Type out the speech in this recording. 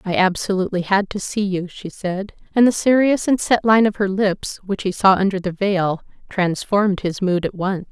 "I absolutely had to see you," she said, and the serious and set line of her lips, which he saw under the veil, transformed his mood at once.